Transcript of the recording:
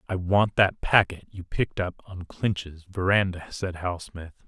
"I want that packet you picked up on Clinch's veranda," said Hal Smith.